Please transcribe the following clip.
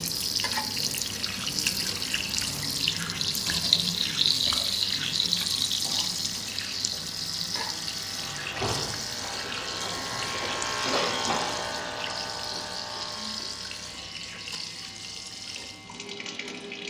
(no speech)